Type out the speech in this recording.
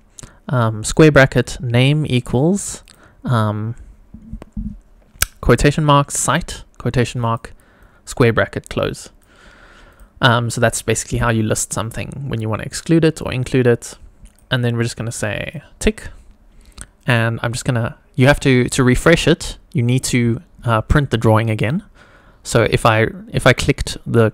square bracket name equals quotation mark site, quotation mark, square bracket close. So that's basically how you list something when you want to exclude it or include it. And then we're just going to say tick. And I'm just going to, you have to refresh it, you need to print the drawing again. So if I clicked the